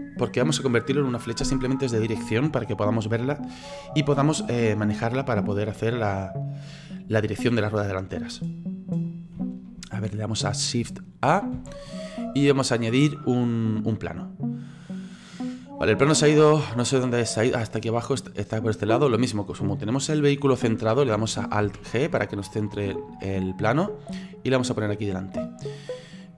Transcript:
porque vamos a convertirlo en una flecha simplemente de dirección para que podamos verla y podamos manejarla para poder hacer la dirección de las ruedas delanteras. A ver, le damos a Shift A y vamos a añadir un plano. Vale, el plano se ha ido, no sé dónde se ha ido, hasta aquí abajo, está por este lado. Lo mismo, como tenemos el vehículo centrado, le damos a Alt G para que nos centre el plano y le vamos a poner aquí delante.